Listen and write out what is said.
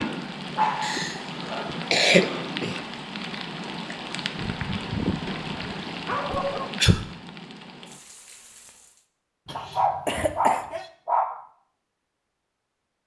(no speech)